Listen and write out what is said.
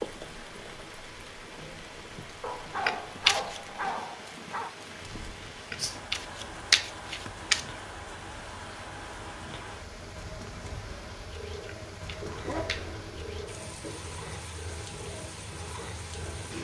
(no speech)